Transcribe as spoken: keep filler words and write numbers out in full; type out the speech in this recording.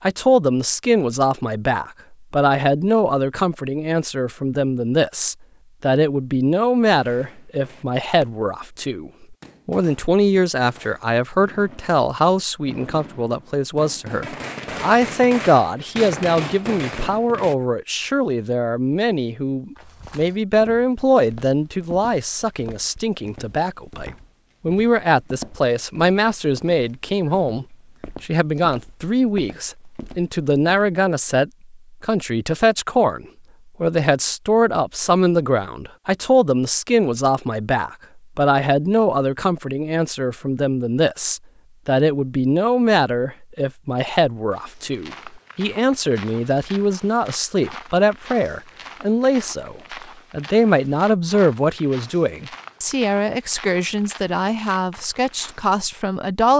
I told them the skin was off my back, but I had no other comforting answer from them than this, that it would be no matter if my head were off too. More than twenty years after, I have heard her tell how sweet and comfortable that place was to her. I thank God He has now given me power over it. Surely there are many who may be better employed than to lie sucking a stinking tobacco pipe. When we were at this place, my master's maid came home. She had been gone three weeks into the Narragansett country to fetch corn, where they had stored up some in the ground. I told them the skin was off my back, but I had no other comforting answer from them than this, that it would be no matter if my head were off too. He answered me that he was not asleep, but at prayer, and lay so, that they might not observe what he was doing. Sierra excursions that I have sketched cost from a dollar